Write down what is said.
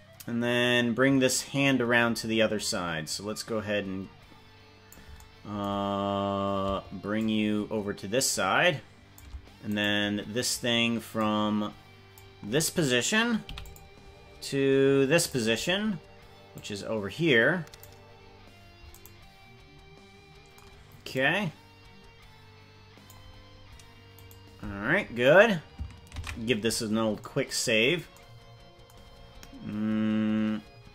And then bring this hand around to the other side. So let's go ahead and bring you over to this side. And then this thing from this position to this position, which is over here. Okay. Alright, good. Give this an old quick save.